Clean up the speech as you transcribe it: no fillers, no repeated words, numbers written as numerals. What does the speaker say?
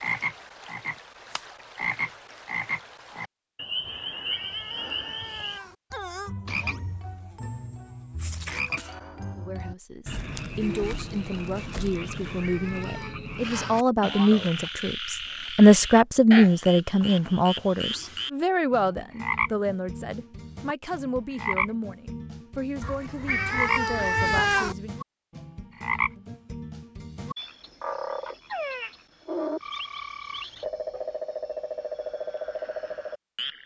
Warehouses. Indoor strengthened rough years before moving away. It was all about the movements of troops and the scraps of news that had come in from all quarters. Very well then, the landlord said. My cousin will be here in the morning, for he was going to leave 2 or 3 barrels of last year's